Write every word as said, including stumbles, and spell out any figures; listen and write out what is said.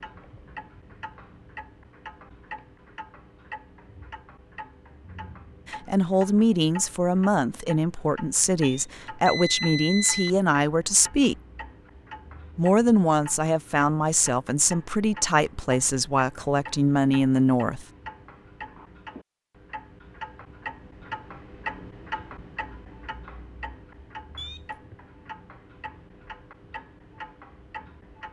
and hold meetings for a month in important cities, at which meetings he and I were to speak. More than once I have found myself in some pretty tight places while collecting money in the North.